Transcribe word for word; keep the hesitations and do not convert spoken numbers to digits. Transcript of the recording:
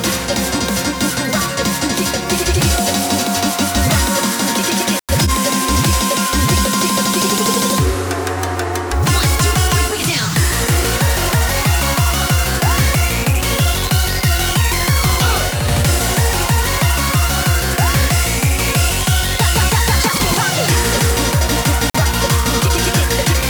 (no speech)